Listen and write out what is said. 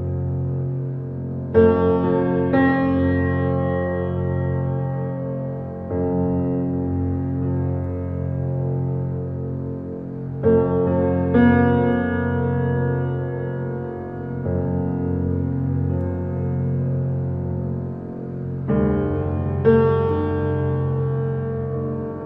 (no speech)